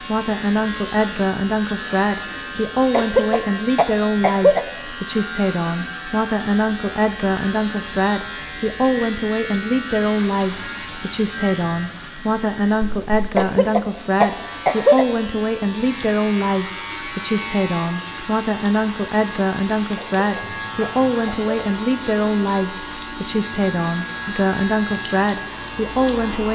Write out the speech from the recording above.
Mother and Uncle Edgar and Uncle Fred, they all went away and lived their own lives, but she stayed on. Mother and Uncle Edgar and Uncle Fred, they all went away and lived their own lives, but she stayed on. Mother and Uncle Edgar and Uncle Fred, they all went away and lived their own lives, but she stayed on. Mother and Uncle Edgar and Uncle Fred, they all went away and lived their own lives, but she stayed on. Edgar and Uncle Fred, they all went away